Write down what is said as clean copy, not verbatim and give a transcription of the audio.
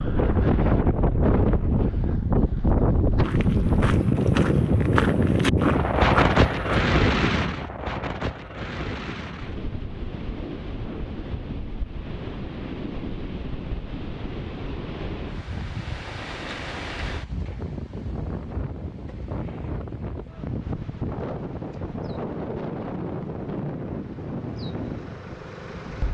(no speech)